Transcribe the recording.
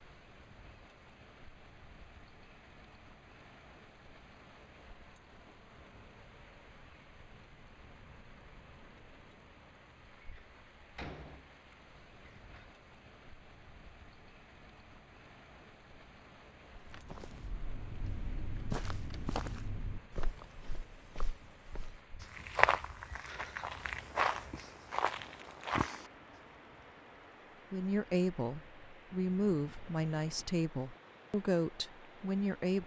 When you're able, remove my nice table. Goat, when you're able.